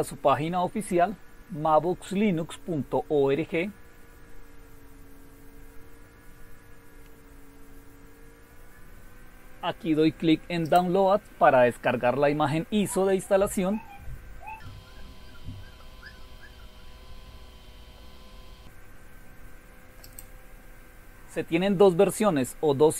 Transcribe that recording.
a su página oficial mavoxlinux.org. Aquí doy clic en Download para descargar la imagen ISO de instalación. Se tienen dos versiones o dos